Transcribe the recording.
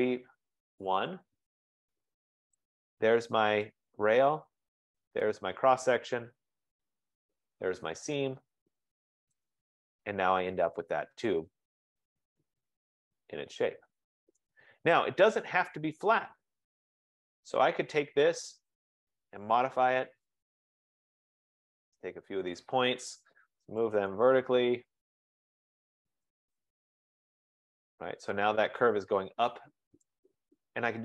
1. There's my rail. There's my cross section. There's my seam. And now I end up with that tube in its shape. Now, it doesn't have to be flat. So I could take this and modify it. Take a few of these points, move them vertically. Right, so now that curve is going up, and I can